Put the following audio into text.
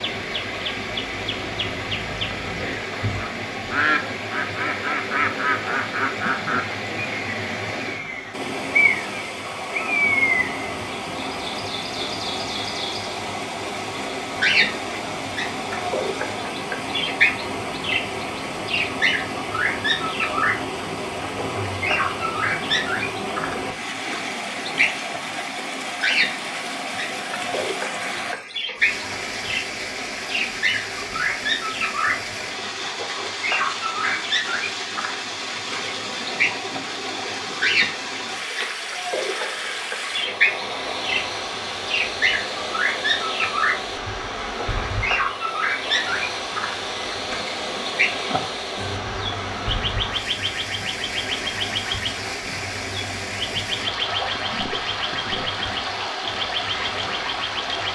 (no speech)